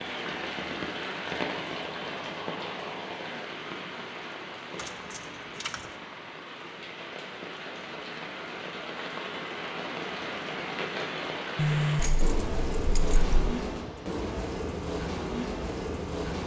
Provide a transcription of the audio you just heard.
(no speech)